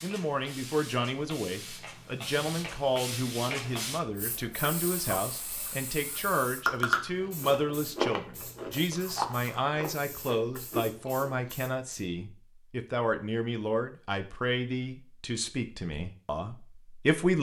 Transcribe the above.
In the morning, before Johnny was awake, a gentleman called who wanted his mother to come to his house and take charge of his 2 motherless children. Jesus, my eyes I close, thy form I cannot see. If thou art near me, Lord, I pray thee to speak to me. If we